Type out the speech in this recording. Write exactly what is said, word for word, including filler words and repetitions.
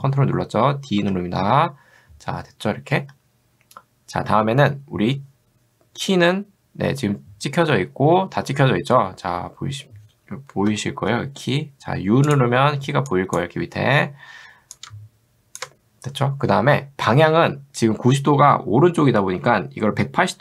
컨트롤 눌렀죠. D 누릅니다. 자, 됐죠? 이렇게. 자, 다음에는 우리 키는 네, 지금 찍혀져 있고 다 찍혀져 있죠. 자, 보이시, 보이실 거예요. 키. 자, U 누르면 키가 보일 거예요. 여기 밑에. 됐죠? 그 다음에 방향은 지금 구십 도가 오른쪽이다 보니까 이걸 백팔십